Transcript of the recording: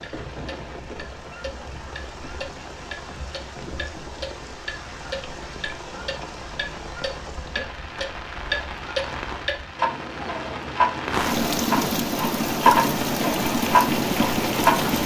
(no speech)